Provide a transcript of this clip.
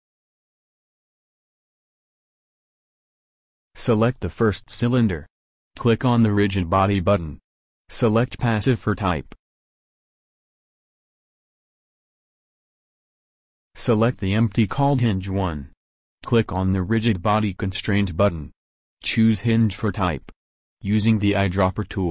Select the first cylinder. Click on the Rigid Body button. Select Passive for type. Select the empty cold hinge 1. Click on the Rigid Body Constraint button. Choose Hinge for type. Using the eyedropper tool.